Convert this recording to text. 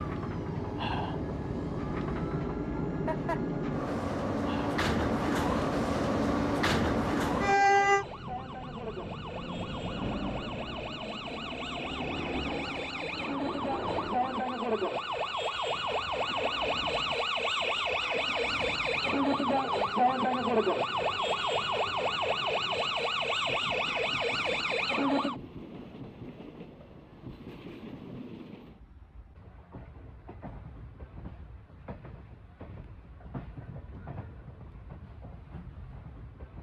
(no speech)